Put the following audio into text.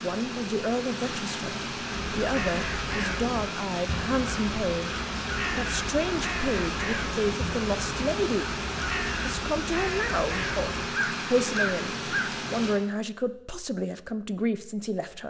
One was the Earl of Rochester, the other was dark-eyed, handsome Harold, that strange page with the face of the lost lady. Has come to her now, he thought, hastening in, wondering how she could possibly have come to grief since he left her.